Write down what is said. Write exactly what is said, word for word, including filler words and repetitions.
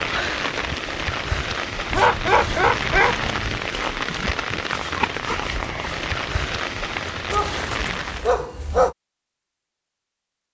(no speech)